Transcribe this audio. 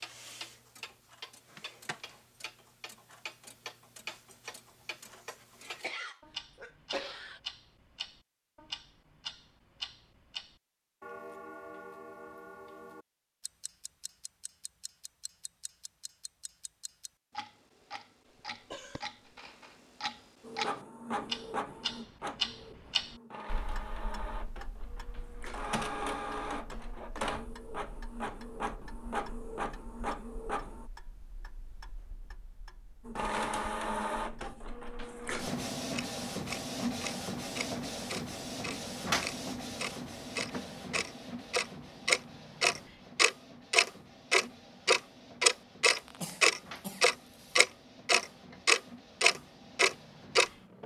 (no speech)